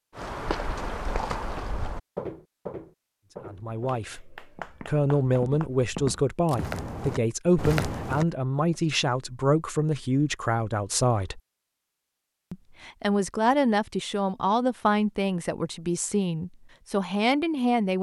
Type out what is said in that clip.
And my wife. Colonel Milman wished us goodbye. The gate opened, and a mighty shout broke from the huge crowd outside. And was glad enough to show him all the fine things that were to be seen. So hand in hand they